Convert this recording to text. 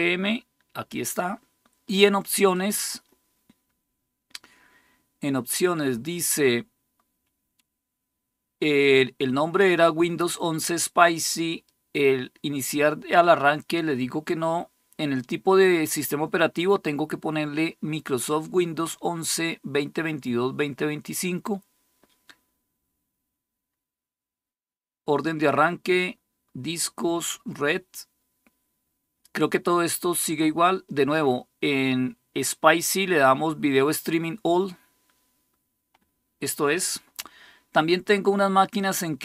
aquí está. Y en opciones dice, el nombre era Windows 11 Spicy, el iniciar al arranque le digo que no. En el tipo de sistema operativo tengo que ponerle Microsoft Windows 11 2022-2025. Orden de arranque, discos, red. Creo que todo esto sigue igual. De nuevo, en Spicy le damos Video Streaming All. Esto es. También tengo unas máquinas en